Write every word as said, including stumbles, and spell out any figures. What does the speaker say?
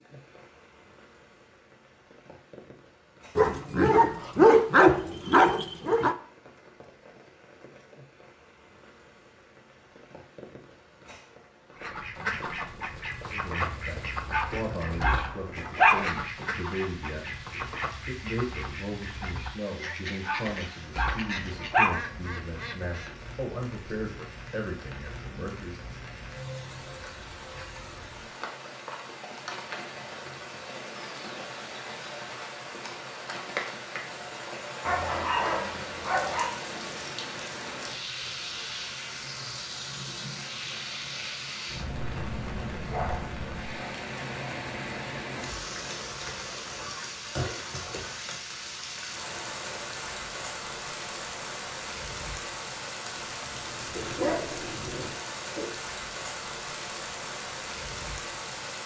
Giving promise of the speedy disappearance of these events massive. Oh, I'm prepared for everything after Mercury.